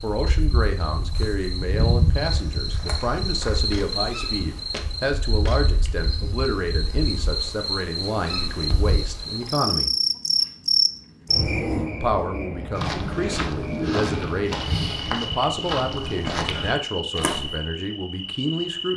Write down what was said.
For ocean greyhounds carrying mail and passengers, the prime necessity of high speed has to a large extent obliterated any such separating line between waste and economy. Power will become increasingly desiderated, and the possible applications of natural sources of energy will be keenly scrutinized.